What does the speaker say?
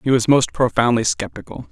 He was most profoundly skeptical.